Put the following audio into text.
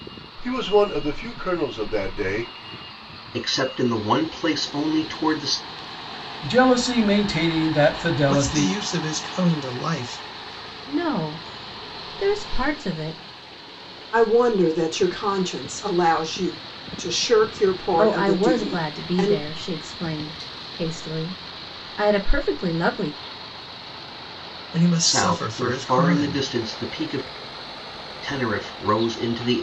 He was one of the few colonels of that day, except in the one place only toward the... Jealousy maintaining that fidelity. What's the use of his coming to life? No, there's parts of it. I wonder that your conscience allows you to shirk your part of the duty. Oh, I was glad to be there, she explained hastily. I had a perfectly lovely... And he must suffer for his far in the distance, the peak of Tenerife rose into the